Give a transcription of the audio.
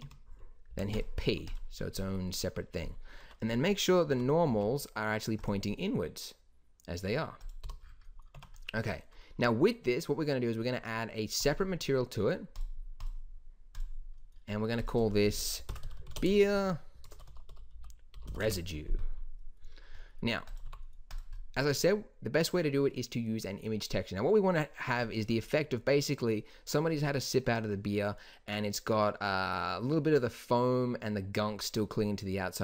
then hit P, so its own separate thing. And then make sure the normals are actually pointing inwards, as they are. Okay, now with this, what we're going to do is we're going to add a separate material to it. And we're going to call this beer residue. Now, as I said, the best way to do it is to use an image texture. Now, what we want to have is the effect of basically somebody's had a sip out of the beer and it's got a little bit of the foam and the gunk still clinging to the outside